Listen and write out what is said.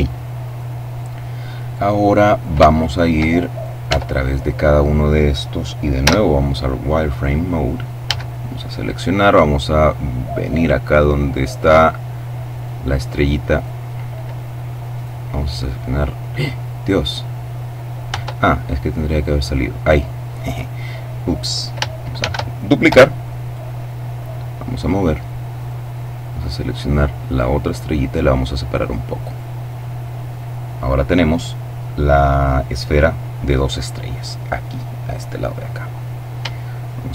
Ahora vamos a ir a través de cada uno de estos y de nuevo vamos al wireframe mode. Vamos a seleccionar, vamos a venir acá donde está la estrellita. Vamos a seleccionar. Dios. Es que tendría que haber salido ahí. Ups. Vamos a duplicar. Vamos a mover. Vamos a seleccionar la otra estrellita y la vamos a separar un poco. Ahora tenemos la esfera de 2 estrellas aquí, a este lado de acá.